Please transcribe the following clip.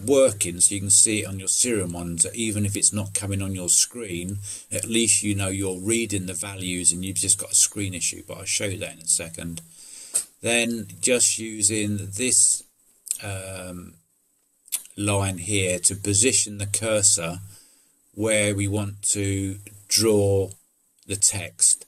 working, so you can see it on your serial monitor. Even if it's not coming on your screen, at least you know you're reading the values and you've just got a screen issue, but I'll show you that in a second. Then just using this line here to position the cursor where we want to draw the text.